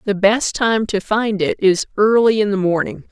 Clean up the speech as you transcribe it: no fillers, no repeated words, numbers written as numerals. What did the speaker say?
The best time to find it is early in the morning.